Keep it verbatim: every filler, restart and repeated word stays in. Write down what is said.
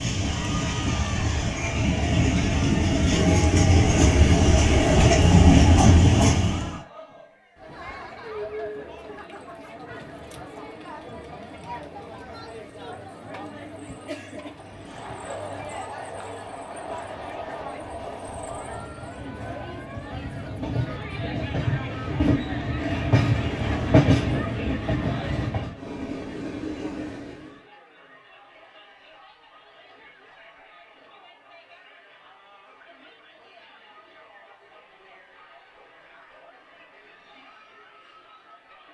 (no speech)